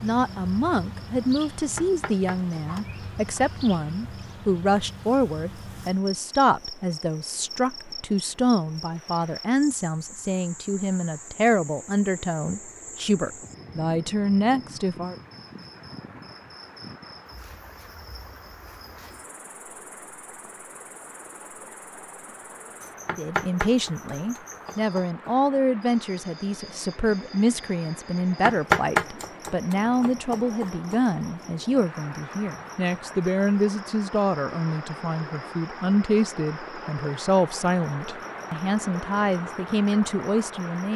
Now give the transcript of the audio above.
Not a monk had moved to seize the young man, except one, who rushed forward and was stopped as though struck to stone by Father Anselm's saying to him in a terrible undertone, "Schubert, thy turn next if art..." Impatiently. Never in all their adventures had these superb miscreants been in better plight. But now the trouble had begun, as you are going to hear. Next, the Baron visits his daughter, only to find her food untasted and herself silent. The handsome tithes that came into oyster and